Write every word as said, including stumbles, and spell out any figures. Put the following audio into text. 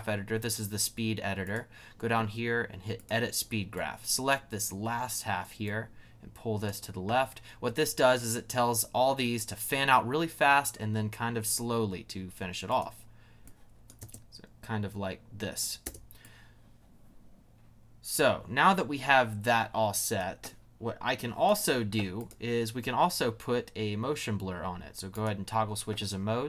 editor. This is the speed editor. Go down here and hit edit speed graph. Select this last half here and pull this to the left. What this does is it tells all these to fan out really fast and then kind of slowly to finish it off. So kind of like this. So now that we have that all set, what I can also do is we can also put a motion blur on it. So go ahead and toggle switches and modes.